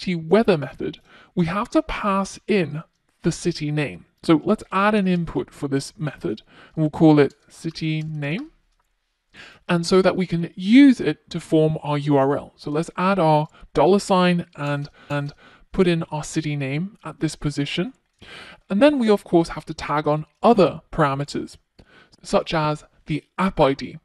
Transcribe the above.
city weather method, we have to pass in the city name. So let's add an input for this method, and we'll call it city name, and so that we can use it to form our URL. So let's add our $sign and put in our city name at this position. And then we of course have to tag on other parameters, such as the app ID.